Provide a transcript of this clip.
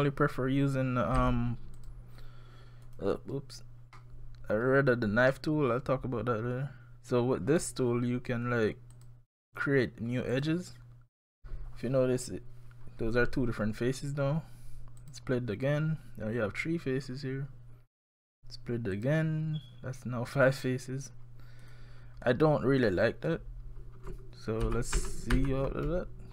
really prefer using rather the knife tool. I'll talk about that later. So with this tool you can like create new edges. If you notice those are two different faces now. Split again. Now you have 3 faces here. Split again. That's now 5 faces. I don't really like that. So let's see all of that.